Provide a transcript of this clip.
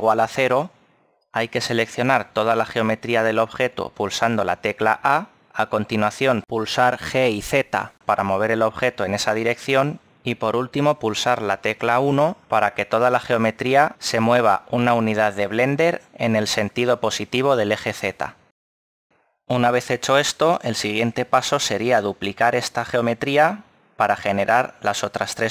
o a la 0, hay que seleccionar toda la geometría del objeto pulsando la tecla A, a continuación pulsar G y Z para mover el objeto en esa dirección y por último pulsar la tecla 1 para que toda la geometría se mueva una unidad de Blender en el sentido positivo del eje Z. Una vez hecho esto, el siguiente paso sería duplicar esta geometría para generar las otras 3